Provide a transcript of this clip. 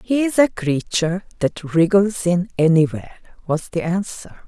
He is a creature that wriggles in anywhere, was the answer.